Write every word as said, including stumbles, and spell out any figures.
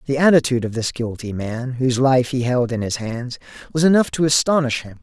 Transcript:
The attitude of this guilty man, whose life he held in his hands, was enough to astonish him.